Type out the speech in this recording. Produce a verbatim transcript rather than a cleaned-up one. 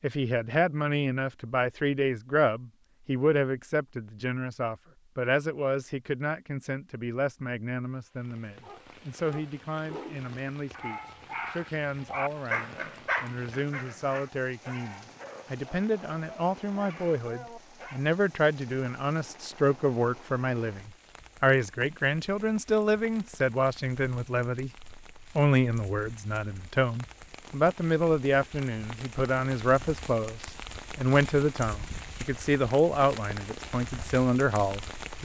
If he had had money enough to buy three days' grub, he would have accepted the generous offer; but as it was, he could not consent to be less magnanimous than the men, and so he declined in a manly speech, shook hands all around, and resumed his solitary communing. I depended on it all through my boyhood, and never tried to do an honest stroke of work for my living." "Are his great grandchildren still living?" said Washington with levity, only in the words, not in the tone. About the middle of the afternoon he put on his roughest clothes and went to the tunnel. He could see the whole outline of its pointed cylinder hull,